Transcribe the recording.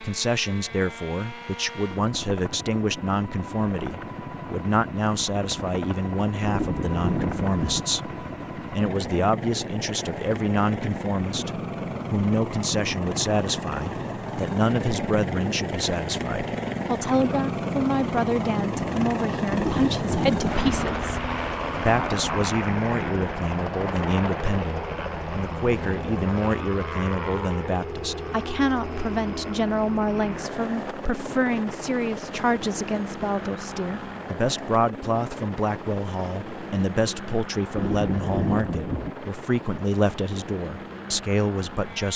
Concessions, therefore, which would once have extinguished nonconformity, would not now satisfy even one half of the nonconformists; and it was the obvious interest of every nonconformist, whom no concession would satisfy, that none of his brethren should be satisfied. "I'll telegraph for my brother Dan to come over here and punch his head to pieces." The Baptist was even more irreclaimable than the Independent, and the Quaker even more irreclaimable than the Baptist. "I cannot prevent General Marlanx from preferring serious charges against Baldos, dear." The best broadcloth from Blackwell Hall, and the best poultry from Leadenhall Market, were frequently left at his door. The scale was but just